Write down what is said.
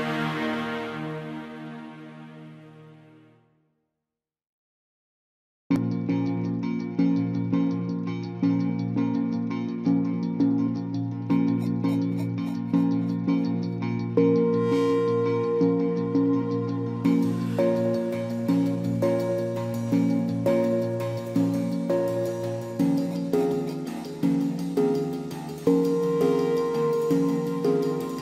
(no speech)